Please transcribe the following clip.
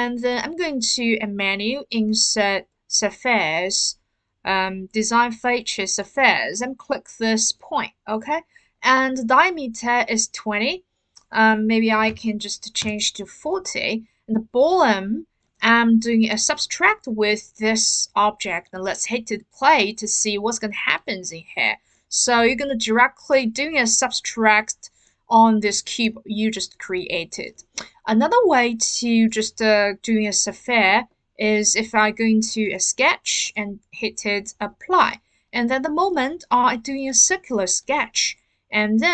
And then I'm going to a menu, insert Sapphires, design feature Sapphires, and click this point, okay? And the diameter is 20. Maybe I can just change to 40. And the bottom, I'm doing a subtract with this object. And let's hit the play to see what's going to happen in here. So you're going to directly do a subtract on this cube you just created. Another way to just doing a sapphire is if I go into a sketch and hit it apply. And at the moment I'm doing a circular sketch. And then